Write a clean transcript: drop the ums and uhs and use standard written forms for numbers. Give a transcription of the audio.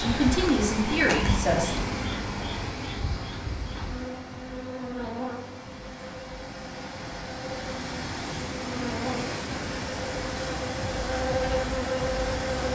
He continues, in theory, he says,